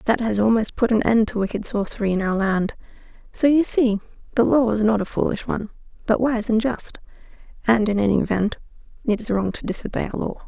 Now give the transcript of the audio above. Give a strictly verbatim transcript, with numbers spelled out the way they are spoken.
That has almost put an end to wicked sorcery in our land. So you see, the law is not a foolish one, but wise and just, and in any event, it is wrong to disobey our law.